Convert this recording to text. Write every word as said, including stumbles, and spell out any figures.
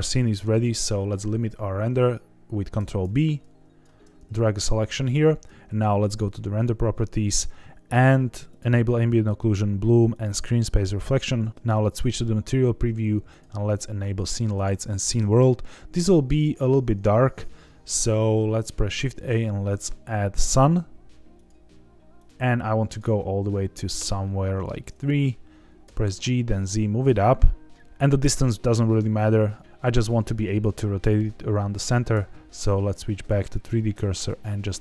scene is ready, so let's limit our render with control B, drag a selection here, and now let's go to the render properties and enable ambient occlusion, bloom, and screen space reflection. Now let's switch to the material preview and let's enable scene lights and scene world. This will be a little bit dark, so let's press Shift A and let's add sun. And I want to go all the way to somewhere like three, press G, then Z, move it up. And the distance doesn't really matter. I just want to be able to rotate it around the center. So let's switch back to three D cursor and just